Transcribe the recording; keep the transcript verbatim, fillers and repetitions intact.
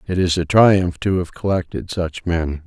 It is a triumph to have collected such men.